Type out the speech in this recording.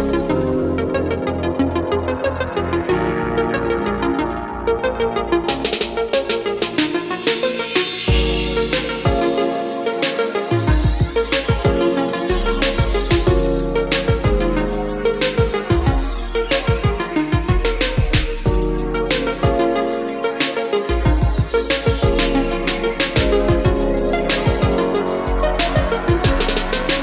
(no speech)